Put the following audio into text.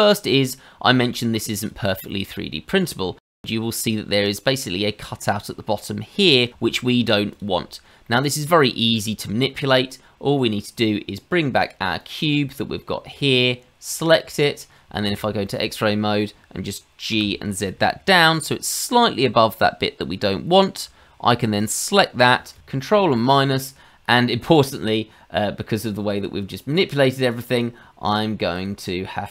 First is, I mentioned this isn't perfectly 3D printable. You will see that there is basically a cutout at the bottom here, which we don't want. Now this is very easy to manipulate. All we need to do is bring back our cube that we've got here, select it, and then if I go to X-ray mode and just G and Z that down so it's slightly above that bit that we don't want, I can then select that, Control and minus, and importantly, because of the way that we've just manipulated everything, I'm going to have